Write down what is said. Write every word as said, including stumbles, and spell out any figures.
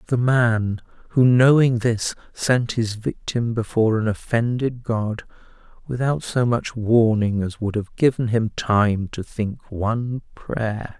The man who, knowing this, sent his victim before an offended God, without so much warning as would have given him time to think one prayer.